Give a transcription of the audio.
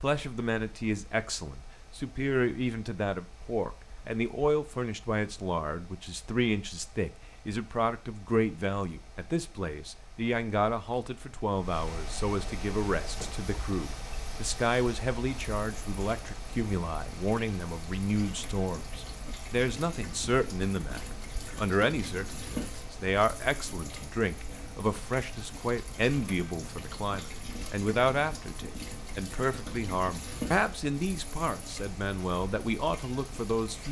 Flesh of the manatee is excellent, superior even to that of pork, and the oil furnished by its lard, which is 3 inches thick, is a product of great value. At this place, the jangada halted for 12 hours so as to give a rest to the crew. The sky was heavily charged with electric cumuli, warning them of renewed storms. There's nothing certain in the matter. Under any circumstances, they are excellent to drink, of a freshness quite enviable for the climate, and without aftertaste, and perfectly harmless. Perhaps in these parts, said Manuel, that we ought to look for those